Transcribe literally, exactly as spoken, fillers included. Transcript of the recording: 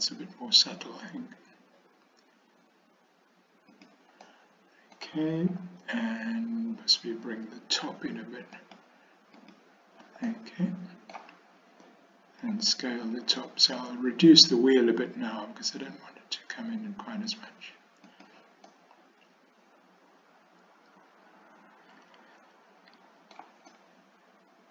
It's a bit more settling. Okay, and must we bring the top in a bit. Okay, and scale the top. So I'll reduce the wheel a bit now because I don't want it to come in in quite as much.